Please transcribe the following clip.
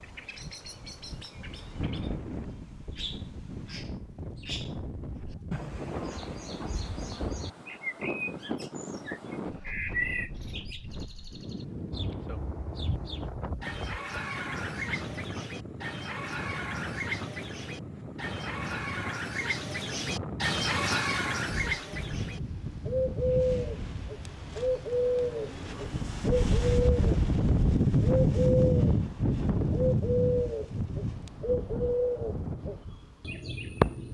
(no speech)